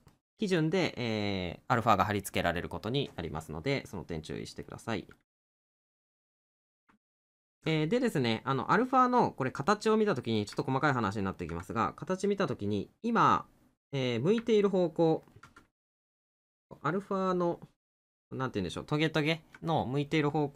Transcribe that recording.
基準で、アルファが貼り付けられることになりますので、その点注意してください。でですね、アルファのこれ形を見たときに、ちょっと細かい話になってきますが、形見たときに、今、向いている方向、アルファの、なんて言うんでしょう、トゲトゲの向いている方